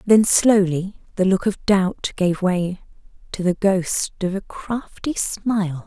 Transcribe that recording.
Then slowly the look of doubt gave way to the ghost of a crafty smile.